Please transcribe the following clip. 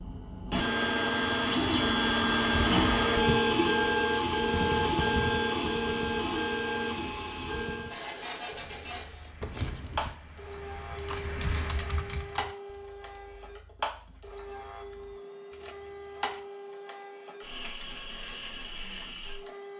(no speech)